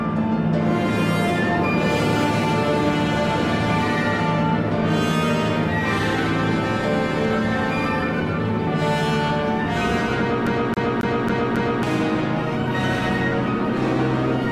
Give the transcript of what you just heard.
(no speech)